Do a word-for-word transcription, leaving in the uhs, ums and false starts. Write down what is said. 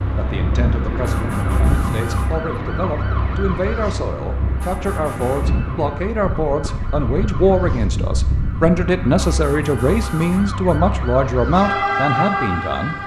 that the intent of the President of the United States already developed to invade our soil, capture our forts, blockade our ports, and wage war against us, rendered it necessary to raise means to a much larger amount than had been done